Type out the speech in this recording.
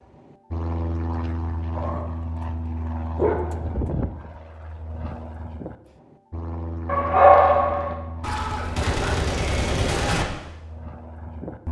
(no speech)